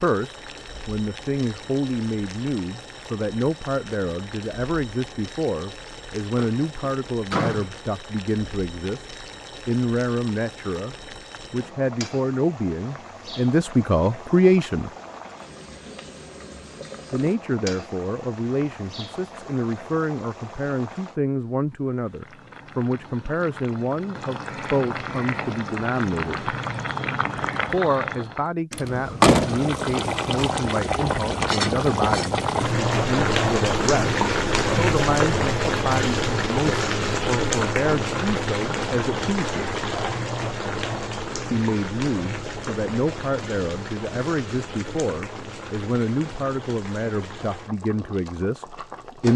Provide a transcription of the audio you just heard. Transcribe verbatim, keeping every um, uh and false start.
First, when the thing is wholly made new, so that no part thereof did ever exist before, is when a new particle of matter doth begin to exist, in rerum natura, which had before no being, and this we call creation. The nature, therefore, of relation consists in the referring or comparing two things one to another, from which comparison one of both comes to be denominated. For, as body cannot communicate its motion by impulse to another body, and keep it at rest, so the mind keeps the body in motion, or forbears to do so as it pleases. Be made new, so that no part thereof did ever exist before, is when a new particle of matter doth begin to exist,